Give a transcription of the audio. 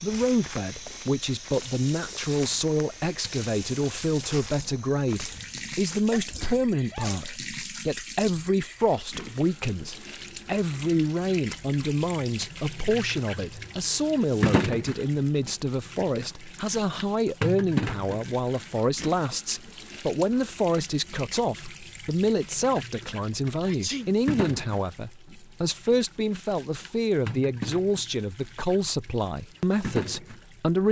The roadbed, which is but the natural soil excavated or filled to a better grade, is the most permanent part. Yet every frost weakens, every rain undermines a portion of it. A sawmill located in the midst of a forest has a high earning power while the forest lasts, but when the forest is cut off, the mill itself declines in value. In England, however, has first been felt the fear of the exhaustion of the coal supply. Methods and